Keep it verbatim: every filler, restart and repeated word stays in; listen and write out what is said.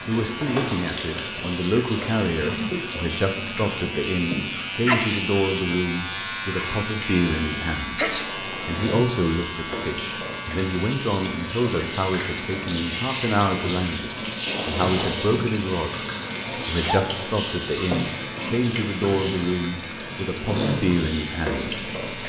He was still looking at it when the local carrier, who had just stopped at the inn, came to the door of the room with a pot of beer in his hand. And he also looked at the fish. And then he went on and told us how it had taken him half an hour to land it, and how it had broken his rod. Who had just stopped at the inn, came to the door of the room with a pot of beer in his hand.